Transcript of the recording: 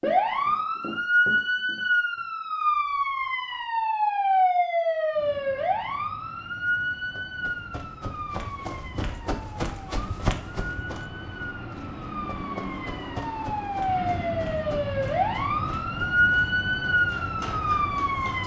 (no speech)